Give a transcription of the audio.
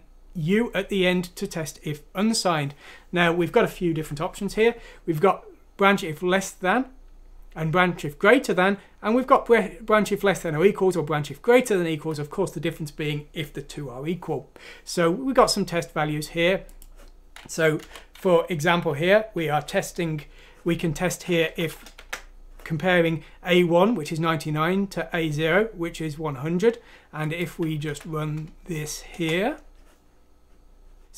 U at the end to test if unsigned. Now we've got a few different options here. We've got branch if less than and branch if greater than, and we've got branch if less than or equals or branch if greater than equals, of course the difference being if the two are equal. So we've got some test values here. So for example here we can test here if comparing A1, which is 99, to A0, which is 100, and if we just run this here,